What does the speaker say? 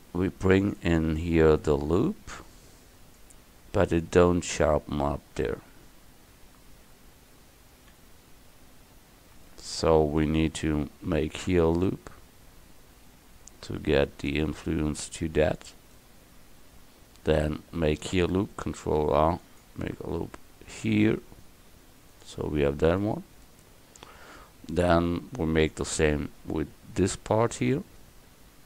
we bring in here the loop, but it don't sharpen up there. So we need to make here a loop to get the influence to that. Then make here a loop, Control R, make a loop here. So we have that one. Then we'll make the same with this part here.